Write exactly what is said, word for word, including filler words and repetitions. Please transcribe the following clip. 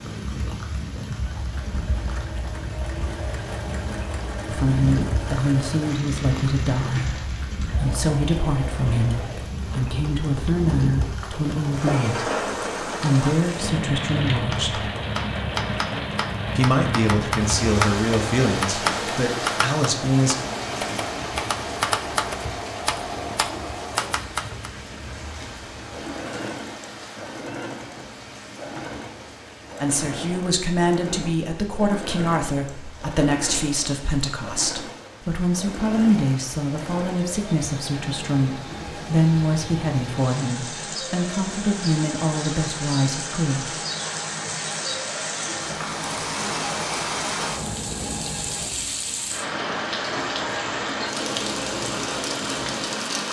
Finally, the Hun seemed he was likely to die, and so we departed from him, and came to a fair manor to an old maid, and there Sir Tristram lodged. He might be able to conceal her real feelings, but Alice was... And Sir Hugh was commanded to be at the court of King Arthur at the next feast of Pentecost. But when Sir Palomides saw the falling of sickness of Sir Tristram, then was he heavy for him, and comforted him in all the best wise he could.